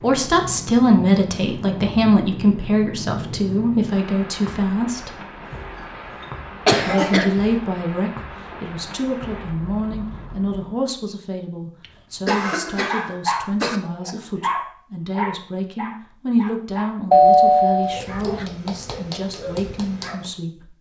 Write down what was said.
Or stop still and meditate, like the Hamlet you compare yourself to if I go too fast. I had been delayed by a wreck. It was 2 o'clock in the morning and not a horse was available, so we started those 20 miles afoot, and day was breaking when he looked down on the little valley shrouded in mist and just wakening from sleep.